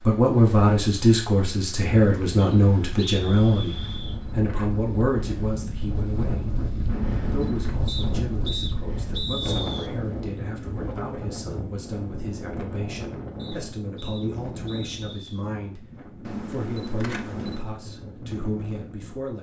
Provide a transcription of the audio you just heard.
But what were Varus's discourses to Herod was not known to the generality, and upon what words it was that he went away. Though it was also generally supposed that whatsoever Herod did afterward about his son was done with his approbation, testament upon the alteration of his mind, for he appointed Antipas, to whom he had before left